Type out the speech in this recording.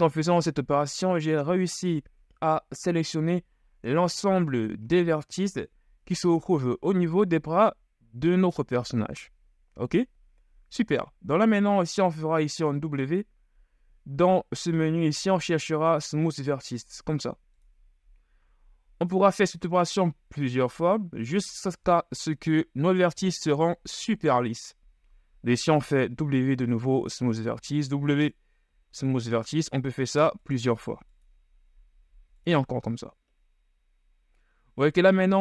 En faisant cette opération, j'ai réussi à sélectionner l'ensemble des vertices qui se retrouvent au niveau des bras de notre personnage. Ok? Super. Donc là maintenant, si on fera ici en W, dans ce menu ici, on cherchera Smooth Vertice, comme ça. On pourra faire cette opération plusieurs fois, jusqu'à ce que nos vertices seront super lisses. Et si on fait W de nouveau, Smooth Vertice, W, Smooth Vertice, on peut faire ça plusieurs fois. Et encore comme ça. Vous voyez que là maintenant,